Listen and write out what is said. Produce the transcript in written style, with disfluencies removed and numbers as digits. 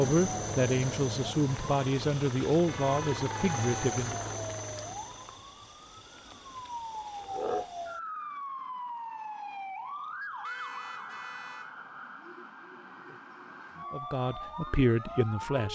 that angels assumed bodies under the old law was a figurative of God appeared in the flesh.